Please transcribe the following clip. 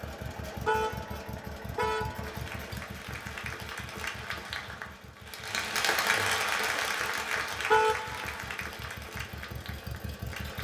(no speech)